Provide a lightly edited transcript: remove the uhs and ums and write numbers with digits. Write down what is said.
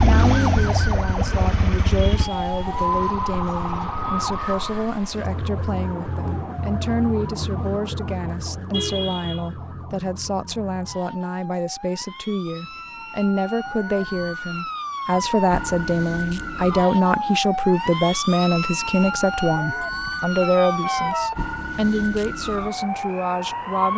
Now will be Sir Launcelot in the Joyous Isle with the Lady Dame Elaine, and Sir Percivale and Sir Ector playing with them. And turn we to Sir Bors de Ganis and Sir Lionel, that had sought Sir Launcelot nigh by the space of 2 year, and never could they hear of him. As for that, said Dame Elaine, I doubt not he shall prove the best man of his kin except one, under their obeisance. And in great service and truage Robin